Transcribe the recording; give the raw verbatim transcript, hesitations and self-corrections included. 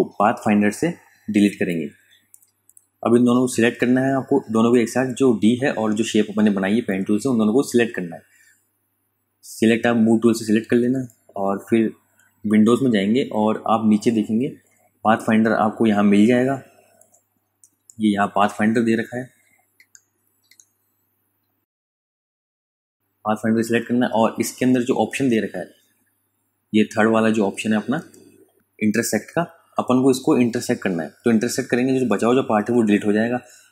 Pathfinder से delete करेंगे। अब इन दोनों को सिलेक्ट करना है आपको, दोनों को एक साथ, जो डी है और जो शेप मैंने बनाई है पेन टूल से, उन दोनों को सिलेक्ट करना है। सिलेक्ट आप मूव टूल से सिलेक्ट कर लेना और फिर विंडोज़ में जाएंगे और आप नीचे देखेंगे पाथफाइंडर आपको यहाँ मिल जाएगा। ये यहाँ पाथफाइंडर दे रखा है, पाथफाइंडर सिलेक्ट करना है और इसके अंदर जो ऑप्शन दे रखा है, ये थर्ड वाला जो ऑप्शन है अपना इंटरसेक्ट का, अपन को इसको इंटरसेक्ट करना है। तो इंटरसेक्ट करेंगे जो बचा हुआ जो पार्ट है वो डिलीट हो जाएगा।